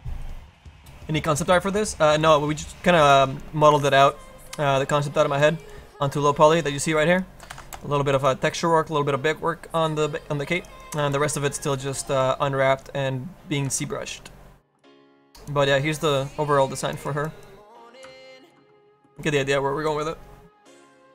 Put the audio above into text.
Any concept art for this? No, we just kind of modeled it out, the concept art in my head, onto low poly that you see right here. A little bit of texture work, a little bit of bit work on the cape, and the rest of it's still just unwrapped and being ZBrushed. But yeah, here's the overall design for her. Get the idea where we're going with it.